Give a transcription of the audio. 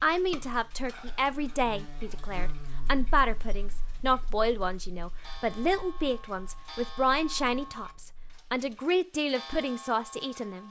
"I mean to have turkey every day," he declared, "and batter puddings, not boiled ones, you know, but little baked ones, with brown shiny tops, and a great deal of pudding sauce to eat on them.